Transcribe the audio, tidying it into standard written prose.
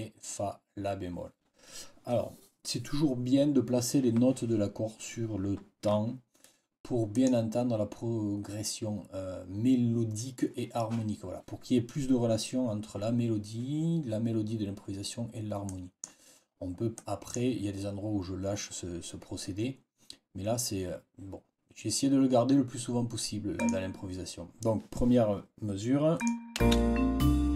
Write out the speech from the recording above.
et Fa, La bémol. Alors, c'est toujours bien de placer les notes de l'accord sur le temps pour bien entendre la progression mélodique et harmonique. Voilà, pour qu'il y ait plus de relation entre la mélodie de l'improvisation et l'harmonie. On peut, après, il y a des endroits où je lâche ce procédé, mais là c'est bon. J'ai essayé de le garder le plus souvent possible là, dans l'improvisation. Donc, première mesure.